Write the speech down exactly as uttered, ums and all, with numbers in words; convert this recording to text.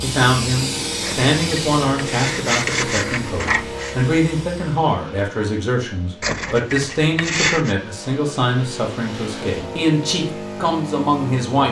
He found him standing with one arm cast about the protecting coat, and breathing thick and hard after his exertions, but disdaining to permit a single sign of suffering to escape. Ian Cheek comes among his wife.